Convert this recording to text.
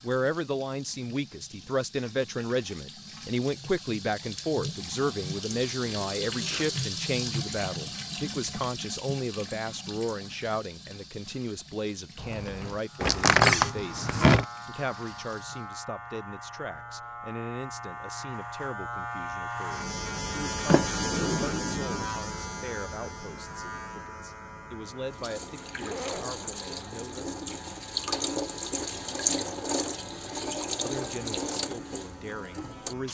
Wherever the line seemed weakest, he thrust in a veteran regiment, and he went quickly back and forth, observing with a measuring eye every shift and change of the battle. Dick was conscious only of a vast roar and shouting, and the continuous blaze of cannon and rifles in his very face. The cavalry charge seemed to stop dead in its tracks, and in an instant a scene of terrible confusion occurred. He was concentrating heart and soul upon this affair of outposts and pickets. It was led by a thick-bearded, powerful man, no less than Southern generals, skillful and daring, were